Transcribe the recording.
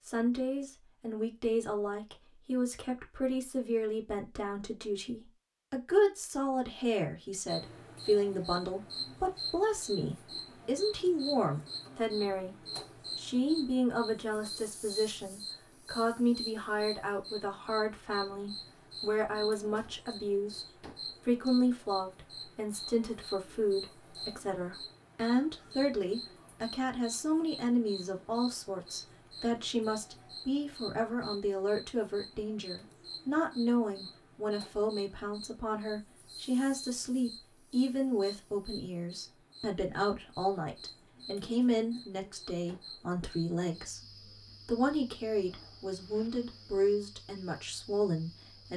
Sundays and weekdays alike, he was kept pretty severely bent down to duty. "A good solid hare," he said, feeling the bundle. "But bless me, isn't he warm?" said Mary. She, being of a jealous disposition, caused me to be hired out with a hard family, where I was much abused, frequently flogged, and stinted for food, etc. And, thirdly, a cat has so many enemies of all sorts that she must be forever on the alert to avert danger. Not knowing when a foe may pounce upon her, she has to sleep even with open ears. Had been out all night, and came in next day on 3 legs. The one he carried was wounded, bruised, and much swollen,